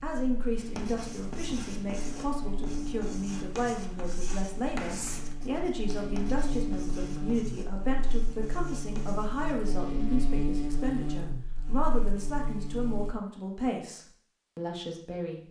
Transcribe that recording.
As increased industrial efficiency makes it possible to procure the means of livelihood with less labour, the energies of the industrious members of the community are bent to the compassing of a higher result in conspicuous expenditure, rather than slackened to a more comfortable pace. Luscious berry.